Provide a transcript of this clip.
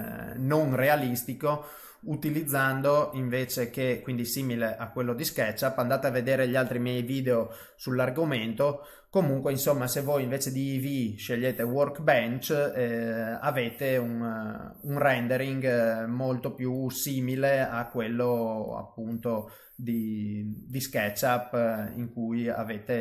non realistico, utilizzando invece che, quindi simile a quello di SketchUp. Andate a vedere gli altri miei video sull'argomento. Comunque, insomma, se voi invece di EV scegliete Workbench, avete un rendering molto più simile a quello appunto di SketchUp, in cui avete